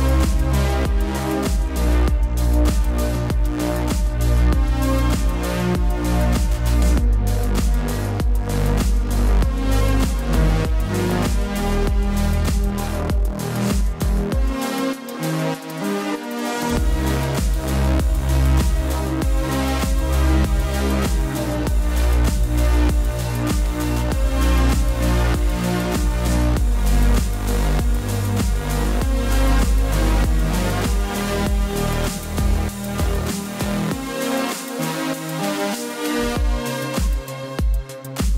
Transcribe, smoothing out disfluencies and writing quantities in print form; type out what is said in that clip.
(no speech)